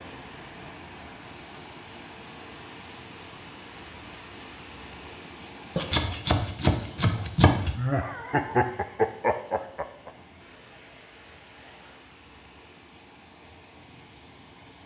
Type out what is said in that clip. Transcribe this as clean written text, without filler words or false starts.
(no speech)